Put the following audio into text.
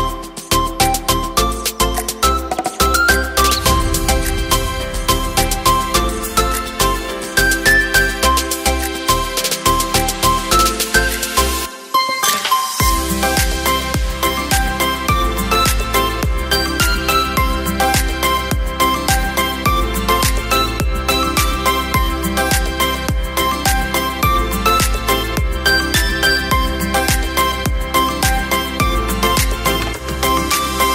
(no speech)